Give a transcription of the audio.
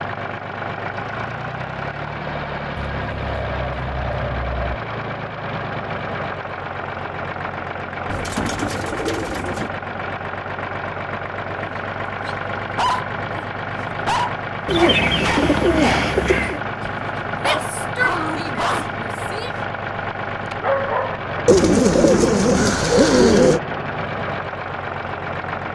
(no speech)